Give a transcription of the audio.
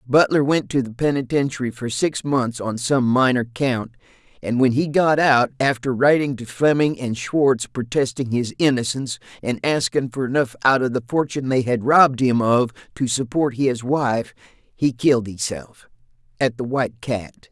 Butler went to the penitentiary for 6 months on some minor count, and when he got out, after writing to Fleming and Schwartz protesting his innocence and asking for enough out of the fortune they had robbed him of to support his wife, he killed himself at the White Cat.